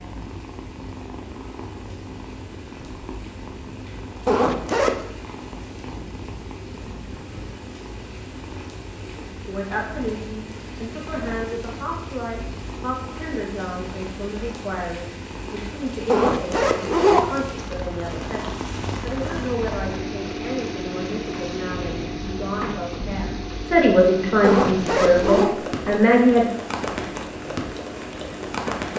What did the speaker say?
Without community, in simple hands, it's a half-tender job and it's going to require the team to indicate and be conscious within the other section. But I don't know whether I can say anything more indicate now that he's gone about the cat. Said he was a kind, decent little, and Maggie had